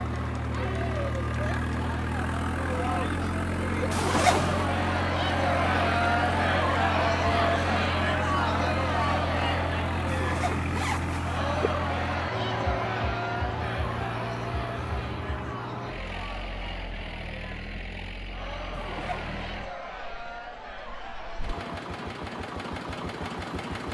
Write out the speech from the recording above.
(no speech)